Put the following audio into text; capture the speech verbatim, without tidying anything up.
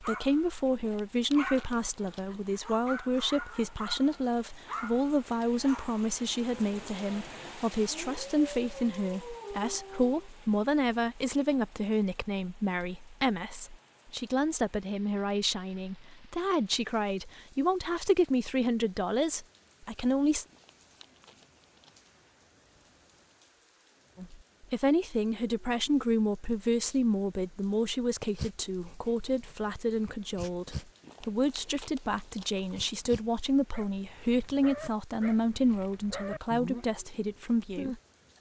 There came before her a vision of her past lover, with his wild worship, his passionate love, of all the vows and promises she had made to him, of his trust and faith in her, S, who, more than ever, is living up to her nickname, Mary, M S. She glanced up at him, her eyes shining. "Dad," she cried, "you won't have to give me three hundred dollars. I can only s If anything, her depression grew more perversely morbid the more she was catered to, courted, flattered and cajoled. The words drifted back to Jane as she stood watching the pony hurtling itself down the mountain road until a cloud of dust hid it from view.